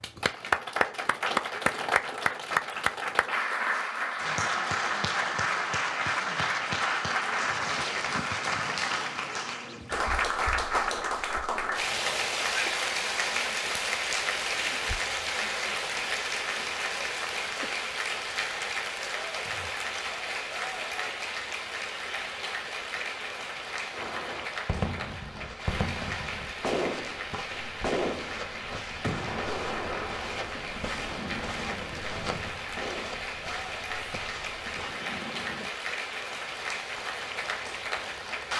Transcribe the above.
(no speech)